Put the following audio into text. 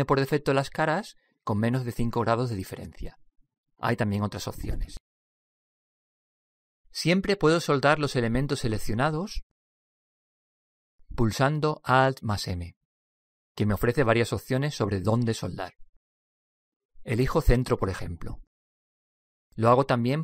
por defecto las caras con menos de 5 grados de diferencia. Hay también otras opciones. Siempre puedo soldar los elementos seleccionados pulsando Alt más M, que me ofrece varias opciones sobre dónde soldar. Elijo centro, por ejemplo. Lo hago también